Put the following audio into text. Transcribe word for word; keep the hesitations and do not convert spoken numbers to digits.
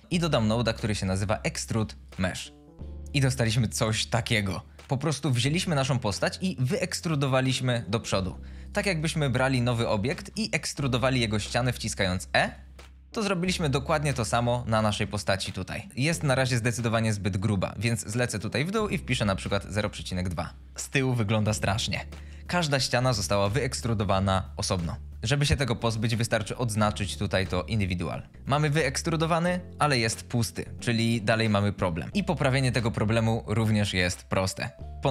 i dodam noda, który się nazywa Extrude Mesh. I dostaliśmy coś takiego. Po prostu wzięliśmy naszą postać i wyekstrudowaliśmy do przodu. Tak jakbyśmy brali nowy obiekt i ekstrudowali jego ściany wciskając E, to zrobiliśmy dokładnie to samo na naszej postaci tutaj. Jest na razie zdecydowanie zbyt gruba, więc zlecę tutaj w dół i wpiszę na przykład zero przecinek dwa. Z tyłu wygląda strasznie. Każda ściana została wyekstrudowana osobno. Żeby się tego pozbyć, wystarczy odznaczyć tutaj to Individual. Mamy wyekstrudowany, ale jest pusty, czyli dalej mamy problem. I poprawienie tego problemu również jest proste.